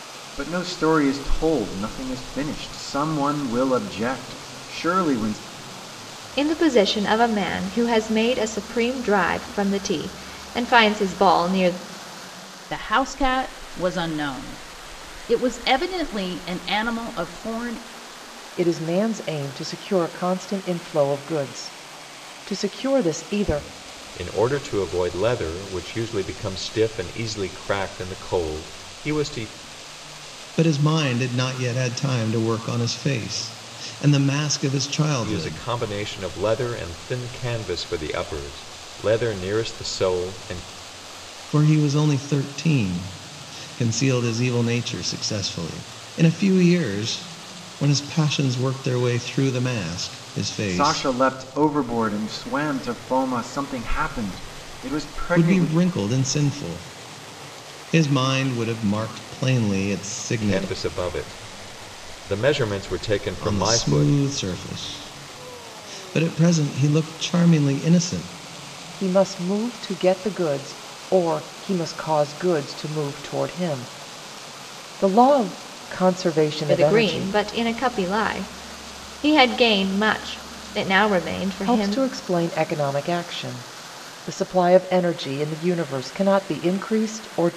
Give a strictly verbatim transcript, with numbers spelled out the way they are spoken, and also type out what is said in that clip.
But no story is told, nothing is finished. Someone will object. Surely when... In the position of a man who has made a supreme drive from the tee and finds his ball near... The house cat was unknown. It was evidently an animal of foreign... It is man's aim to secure a constant inflow of goods. To secure this either... In order to avoid leather, which usually becomes stiff and easily cracked in the cold, he was to... But his mind had not yet had time to work on his face, and the mask of his childhood... Use a combination of leather and thin canvas for the uppers, leather nearest the sole, and... For he was only thirteen, concealed his evil nature successfully. In a few years, when his passions worked their way through the mask, his face... Sasha leapt overboard and swam to Foma. Something happened. It was pregnant... Would be wrinkled and sinful. His mind would have marked plainly its signet... Canvas above it. The measurements were taken from my foot. On the smooth surface. But at present he looked charmingly innocent. He must move to get the goods, or he must cause goods to move toward him. The law of conservation for of the energy... green, but in a cuppy lie. He had gained much. It now remained for helps him... to explain economic action. The supply of energy in the universe cannot be increased or